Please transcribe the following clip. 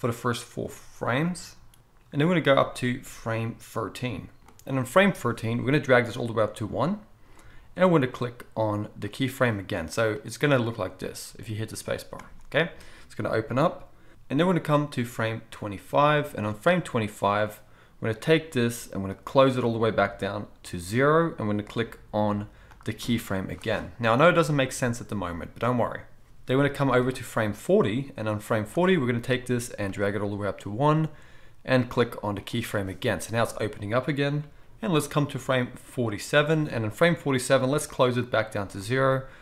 for the first 4 frames. And then we're going to go up to frame 13. And on frame 13, we're going to drag this all the way up to 1. And we're going to click on the keyframe again. So it's going to look like this if you hit the spacebar. Okay, it's going to open up. And then we're going to come to frame 25. And on frame 25, we're going to take this and we're going to close it all the way back down to 0. And we're going to click on the keyframe again. Now I know it doesn't make sense at the moment, but don't worry. Then we're going to come over to frame 40. And on frame 40, we're going to take this and drag it all the way up to 1. And click on the keyframe again. So now it's opening up again. And let's come to frame 47. And in frame 47, let's close it back down to 0.